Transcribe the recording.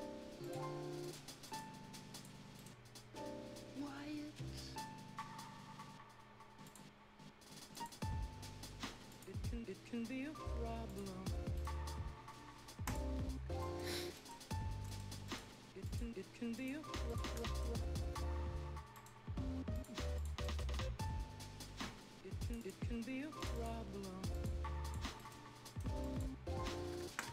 Wyatt. It can be a problem. It can be a problem. It can be a problem.